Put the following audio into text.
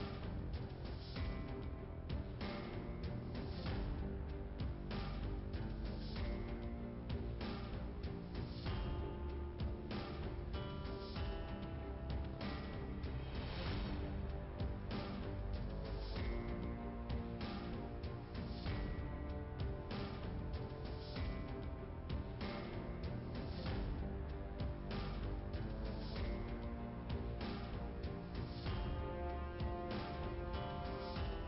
(no speech)